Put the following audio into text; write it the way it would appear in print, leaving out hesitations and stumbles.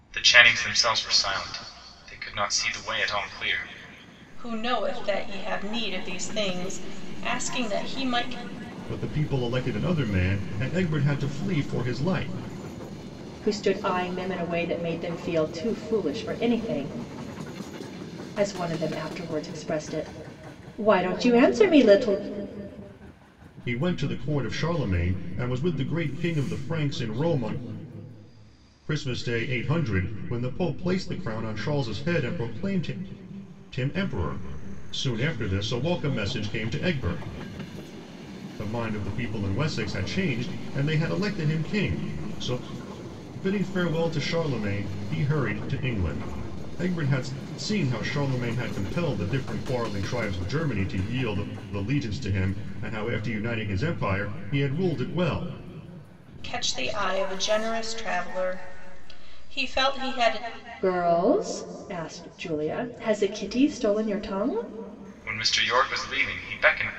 The Channings themselves were silent. They could not see the way at all clear. Who knoweth that ye have need of these things, asking that he might... But the people elected another man, and Egbert had to flee for his life. Who stood eyeing them in a way that made them feel too foolish for anything. As one of them afterwards expressed it, "Why don't you answer me, little..." He went to the court of Charlemagne, and was with the great king of the Franks in Rome on Christmas Day 800, when the Pope placed the crown on Charles's head and proclaimed him emperor. Soon after this, a welcome message came to Egbert. The mind of the people in Wessex had changed, and they had elected him king. So, bidding farewell to Charlemagne, he hurried to England. Egbert had seen how Charlemagne had compelled the different quarreling tribes of Germany to yield allegiance to him, and how after uniting his empire, he had ruled it well. Catch the eye of a generous traveler. He felt he had... "Girls," asked Julia, "has a kitty stolen your tongue?" When Mr. York was leaving, he beckoned